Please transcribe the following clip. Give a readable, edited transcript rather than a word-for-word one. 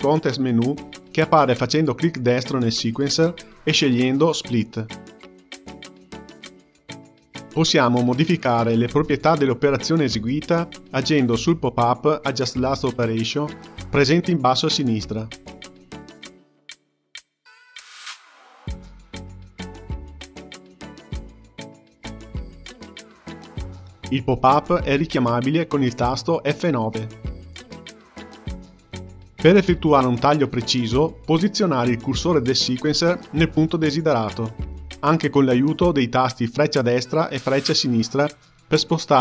Context Menu che appare facendo clic destro nel sequencer e scegliendo Split. Possiamo modificare le proprietà dell'operazione eseguita agendo sul pop-up Adjust Last Operation presente in basso a sinistra. Il pop-up è richiamabile con il tasto F9. Per effettuare un taglio preciso, posizionare il cursore del sequencer nel punto desiderato, anche con l'aiuto dei tasti freccia destra e freccia sinistra per spostare